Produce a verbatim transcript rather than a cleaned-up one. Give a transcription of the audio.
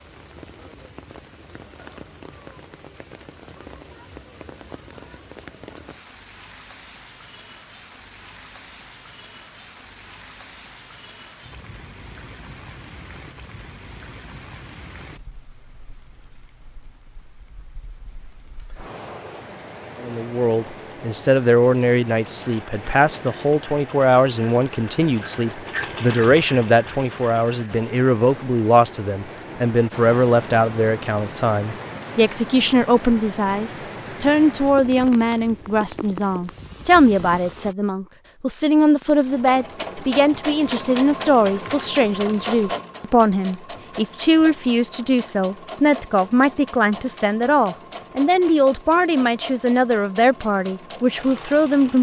In the world, instead of their ordinary night's sleep, had passed the whole twenty-four hours in one continued sleep. The duration of that twenty-four hours had been irrevocably lost to them, and been forever left out of their account of time. The executioner opened his eyes, turned toward the young man, and grasped his arm. "Tell me about it," said the monk, who, sitting on the foot of the bed, began to be interested in a story so strangely introduced upon him. If Chu refused to do so, Snetkov might decline to stand at all, and then the old party might choose another of their party, which would throw them completely